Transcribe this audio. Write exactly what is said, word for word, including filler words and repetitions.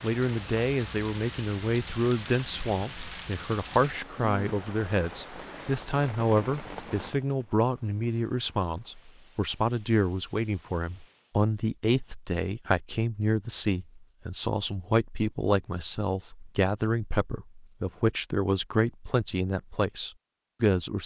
Later in the day, as they were making their way through a dense swamp, they heard a harsh cry over their heads. This time, however, his signal brought an immediate response, for Spotted Deer was waiting for him. "On the eighth day I came near the sea, and saw some white people like myself gathering pepper, of which there was great plenty in that place.